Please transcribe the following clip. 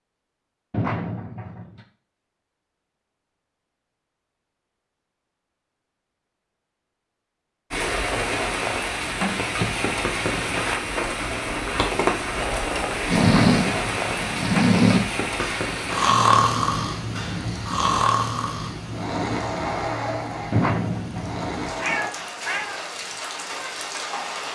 (no speech)